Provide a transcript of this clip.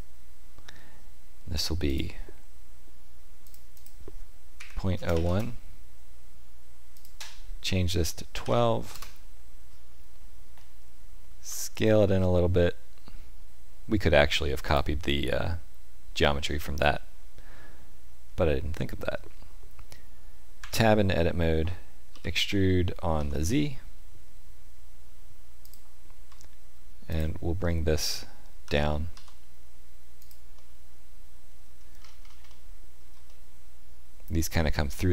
This will be 0.01. Change this to 12. Scale it in a little bit. We could actually have copied the geometry from that, but I didn't think of that. Tab into edit mode, extrude on the Z, and we'll bring this down. These kind of come through